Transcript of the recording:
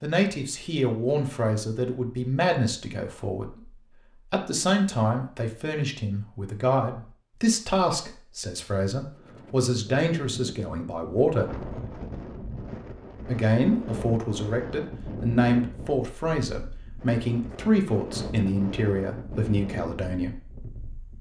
The natives here warned Fraser that it would be madness to go forward. At the same time, they furnished him with a guide. This task, says Fraser, was as dangerous as going by water. Again, a fort was erected and named Fort Fraser, making 3 forts in the interior of New Caledonia.